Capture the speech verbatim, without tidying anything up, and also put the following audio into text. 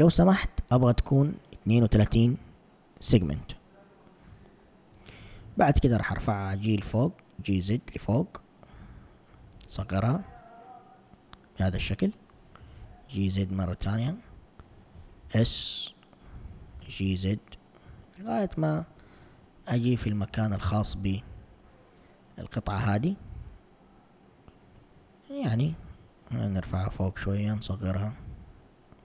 لو سمحت ابغى تكون اثنين وثلاثين سيجمنت. بعد كده راح ارفعها جي لفوق، جي زد لفوق، صغرها بهذا الشكل، جي زد مرة ثانية، اس جي زد لغاية ما اجي في المكان الخاص بالقطعة هذه. يعني نرفعها فوق شوية، نصغرها